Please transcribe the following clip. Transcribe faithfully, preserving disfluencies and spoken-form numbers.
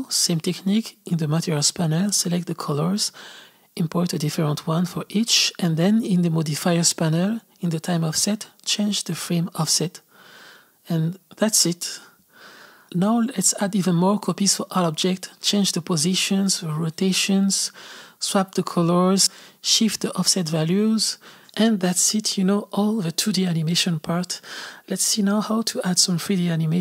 Same technique, in the materials panel, select the colors, import a different one for each, and then in the modifiers panel, in the time offset, change the frame offset. And that's it. Now let's add even more copies for all objects, change the positions, the rotations, swap the colors, shift the offset values, and that's it, you know, all the two D animation part. Let's see now how to add some three D animation.